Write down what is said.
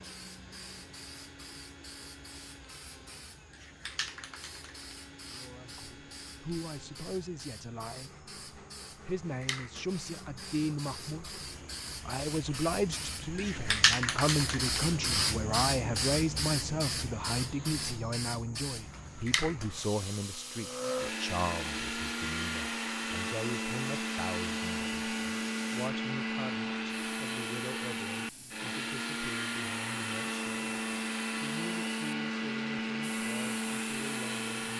who I suppose is yet alive. His name is Shamsi ad-Din Mahmud. I was obliged to leave him and come into the country where I have raised myself to the high dignity I now enjoy. People who saw him in the street were charmed with his demeanor and gave him 1,000. Watching the cottage of the widow Evelyn as it disappeared behind the next door, he knew that she was sitting within the cars into a lonely and